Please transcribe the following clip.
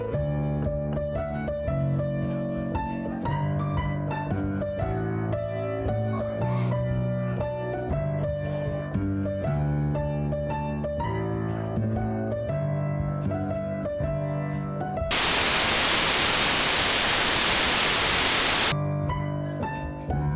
(no speech)